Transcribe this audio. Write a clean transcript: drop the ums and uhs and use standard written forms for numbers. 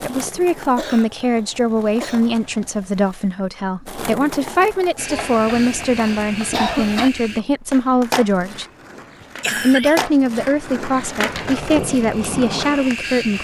It was 3 o'clock when the carriage drove away from the entrance of the Dolphin Hotel. It wanted 5 minutes to 4 when Mr. Dunbar and his companion entered the handsome hall of the George. In the darkening of the earthly prospect, we fancy that we see a shadowy curtain